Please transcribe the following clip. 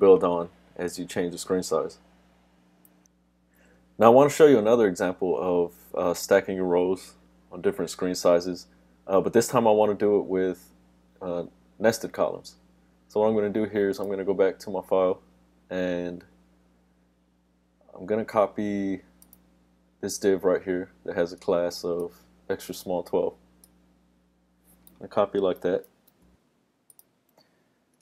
build on as you change the screen size. Now I want to show you another example of stacking your rows on different screen sizes, but this time I want to do it with nested columns. So what I'm going to do here is I'm going to go back to my file and I'm going to copy this div right here that has a class of extra small 12. I copy like that.